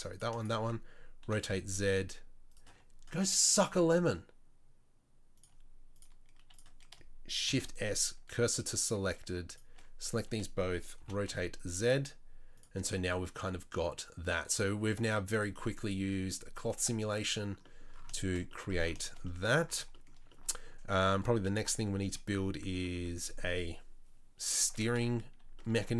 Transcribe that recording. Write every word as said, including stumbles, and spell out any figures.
sorry, that one, that one, rotate Z, go suck a lemon. Shift S, cursor to selected, select these both, rotate Z. And so now we've kind of got that. So we've now very quickly used a cloth simulation to create that. Um, probably the next thing we need to build is a steering mechanism.